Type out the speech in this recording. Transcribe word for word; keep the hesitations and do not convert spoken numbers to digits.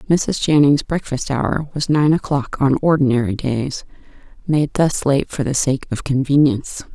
Missus Janning's breakfast hour was nine o'clock on ordinary days, made thus late for the sake of convenience.